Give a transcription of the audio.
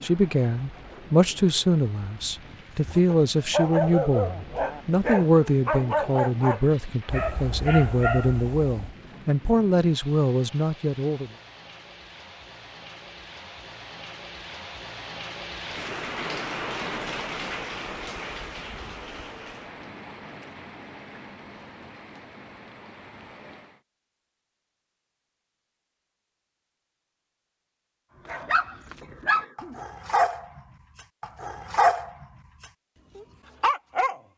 She began, much too soon alas, to feel as if she were newborn. Nothing worthy of being called a new birth can take place anywhere but in the will, and poor Letty's will was not yet old enough.